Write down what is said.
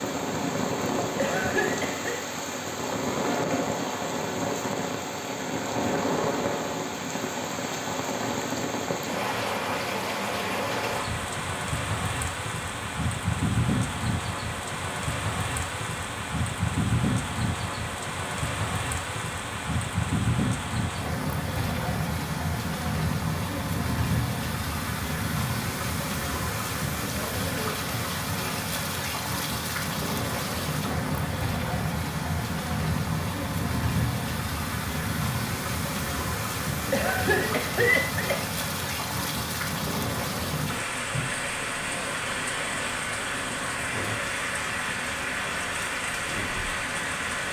(no speech)